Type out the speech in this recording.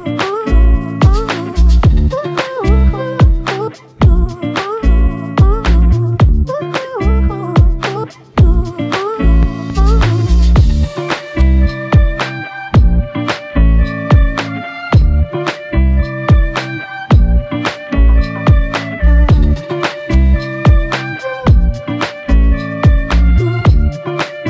(no speech)